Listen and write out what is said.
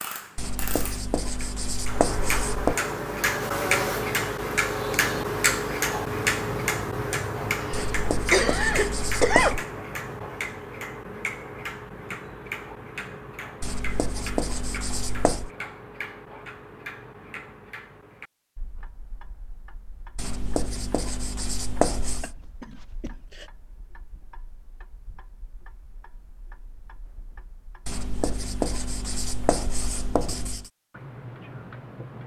(no speech)